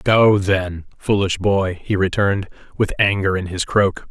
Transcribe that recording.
"Go, then, foolish boy," he returned, with anger in his croak.